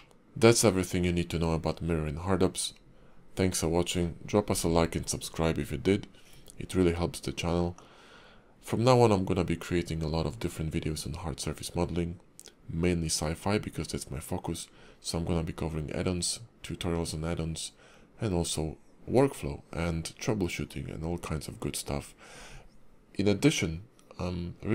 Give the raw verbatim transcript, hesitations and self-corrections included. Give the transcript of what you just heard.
That's everything you need to know about mirroring hardups. Thanks for watching, drop us a like and subscribe if you did, it really helps the channel. From now on I'm gonna be creating a lot of different videos on hard surface modeling, mainly sci-fi because that's my focus, so I'm gonna be covering add-ons, tutorials on add-ons, and also workflow and troubleshooting and all kinds of good stuff. In addition, I'm